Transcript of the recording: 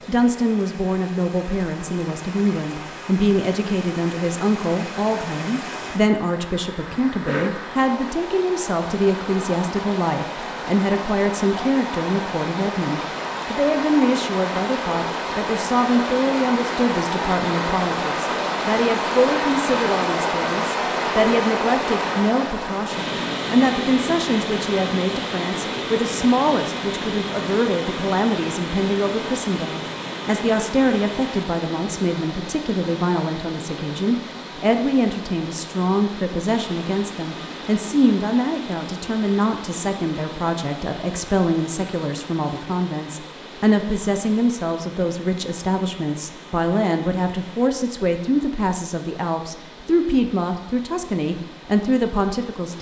Dunstan was born of noble parents in the west of England, and being educated under his uncle Aldhelm, then Archbishop of Canterbury, had betaken himself to the ecclesiastical life, and had acquired some character in the court of Edmund. But they had been reassured by the thought that their sovereign thoroughly understood this department of politics, that he had fully considered all these things, that he had neglected no precaution, and that the concessions which he had made to France were the smallest which could have averted the calamities impending over Christendom. As the austerity affected by the monks made them particularly violent on this occasion, Edwy entertained a strong prepossession against them, and seemed on that account determined not to second their project of expelling the seculars from all the convents, and of possessing themselves of those rich establishments by land would have to force its way through the passes of the Alps, through Piedmont, through Tuscany, and through the pontifical